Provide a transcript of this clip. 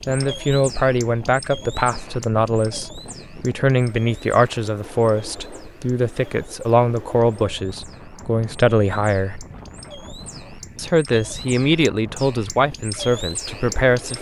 Then the funeral party went back up the path to the Nautilus, returning beneath the arches of the forest, through the thickets, along the coral bushes, going steadily higher. Heard this, he immediately told his wife and servants to prepare